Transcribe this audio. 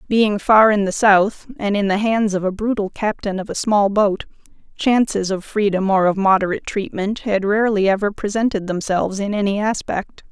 Being far in the south, and in the hands of a brutal captain of a small boat, chances of freedom or of moderate treatment had rarely ever presented themselves in any aspect.